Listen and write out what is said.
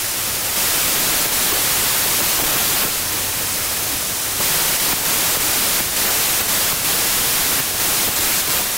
(no speech)